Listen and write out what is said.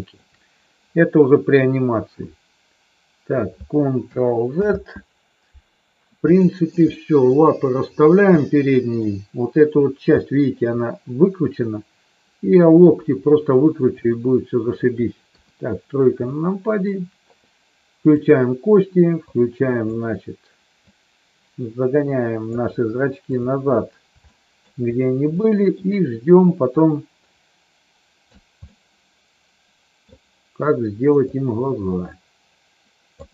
Это уже при анимации. Так, Ctrl-Z. В принципе, все. Лапы расставляем передние. Вот эту вот часть, видите, она выкручена. И я локти просто выкручу, и будет все зашибись. Так, тройка на нампаде. Включаем кости. Включаем, значит, загоняем наши зрачки назад, где они были. И ждем потом, как сделать им глаза.